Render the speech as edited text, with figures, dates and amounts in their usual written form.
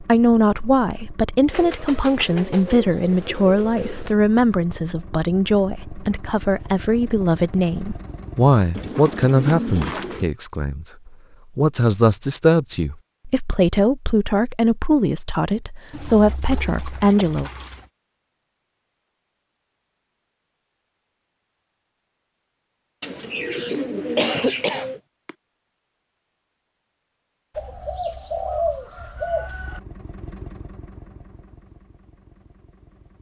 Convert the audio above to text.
I know not why, but infinite compunctions embitter in mature life the remembrances of budding joy, and cover every beloved name. "Why, what can have happened?" he exclaimed. "What has thus disturbed you?" If Plato, Plutarch, and Apuleius taught it, so have Petrarch, Angelo,